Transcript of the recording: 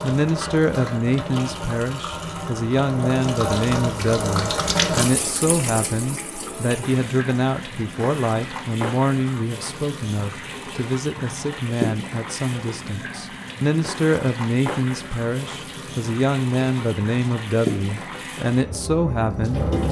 The minister of Nathan's parish was a young man by the name of Devlin, and it so happened that he had driven out before light on the morning we have spoken of to visit a sick man at some distance. The minister of Nathan's parish was a young man by the name of Devlin, and it so happened